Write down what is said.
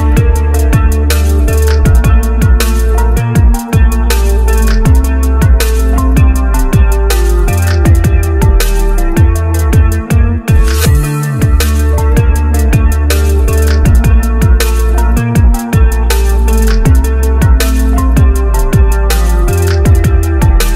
(no speech)